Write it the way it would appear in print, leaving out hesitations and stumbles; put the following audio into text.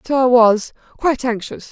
so I was quite anxious.